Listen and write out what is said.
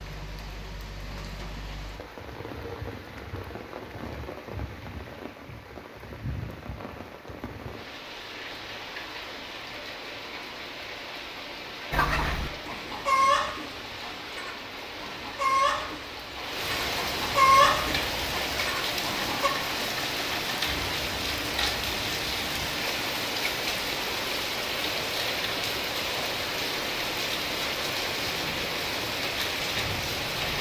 (no speech)